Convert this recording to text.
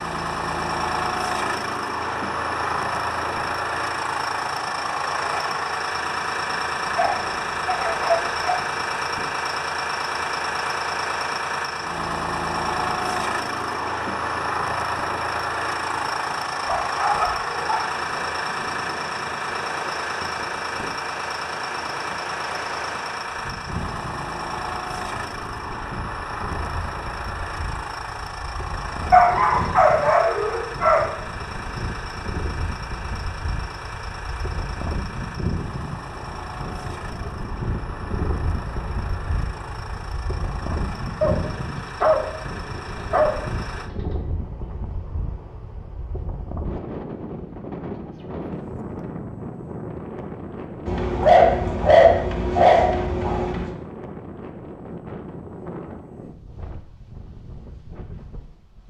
(no speech)